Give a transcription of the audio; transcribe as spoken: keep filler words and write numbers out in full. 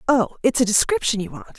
Oh, it's a description you want.